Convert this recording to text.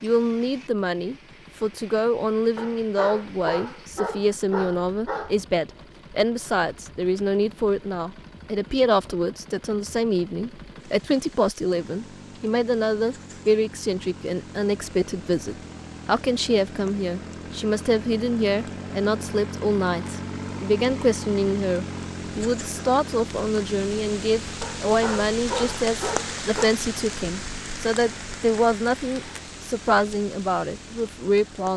You will need the money, for to go on living in the old way, Sofia Semyonova, is bad. And besides, there is no need for it now. It appeared afterwards that on the same evening, at 11:20, he made another very eccentric and unexpected visit. How can she have come here? She must have hidden here and not slept all night. He began questioning her. He would start off on a journey and give away money just as the fancy took him, so that there was nothing surprising about it, with rare plants.